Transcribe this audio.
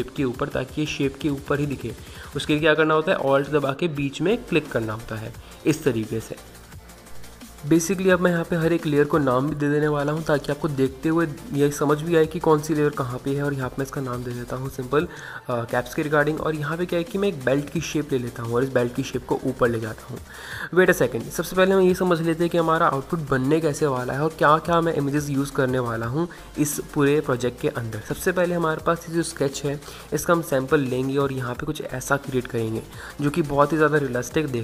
के ऊपर, ताकि ये शेप के ऊपर ही दिखे। उसके लिए क्या करना होता है, ऑल्ट दबा के बीच में क्लिक करना होता है इस तरीके से। बेसिकली अब मैं यहाँ पे हर एक लेयर को नाम भी दे देने वाला हूँ, ताकि आपको देखते हुए ये समझ भी आए कि कौन सी लेयर कहाँ पे है। और यहाँ पे मैं इसका नाम दे देता हूँ सिंपल कैप्स के रिगार्डिंग। और यहाँ पे क्या है कि मैं एक बेल्ट की शेप ले लेता हूँ और इस बेल्ट की शेप को ऊपर ले जाता हूँ। वेट अ सेकंड, सबसे पहले हम ये समझ लेते हैं कि हमारा आउटपुट बनने कैसे वाला है और क्या क्या मैं इमेजेस यूज़ करने वाला हूँ इस पूरे प्रोजेक्ट के अंदर। सबसे पहले हमारे पास ये जो स्केच है इसका हम सैम्पल लेंगे और यहाँ पर कुछ ऐसा क्रिएट करेंगे जो कि बहुत ही ज़्यादा रियलिस्टिक